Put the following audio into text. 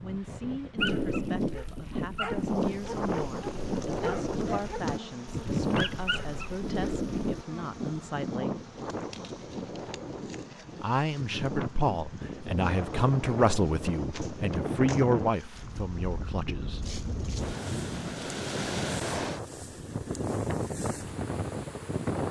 When seen in the perspective of half a dozen years or more, the Escobar fashions strike us as grotesque, if not unsightly. I am Shepherd Paul, and I have come to wrestle with you, and to free your wife from your clutches.